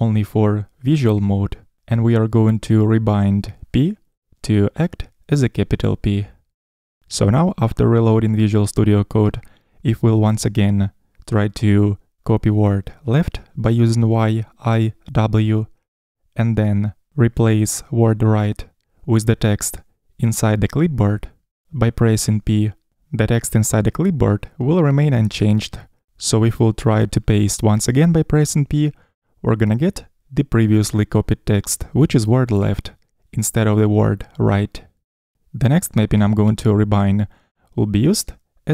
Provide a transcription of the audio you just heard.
only for visual mode, and we are going to rebind P to act as a capital P. So now, after reloading Visual Studio Code, if we'll once again try to copy word left by using Y, I, W, and then replace word right with the text inside the clipboard by pressing P, the text inside the clipboard will remain unchanged. So if we'll try to paste once again by pressing P, we're gonna get the previously copied text, which is word left, instead of the word right. The next mapping I'm going to rebind will be used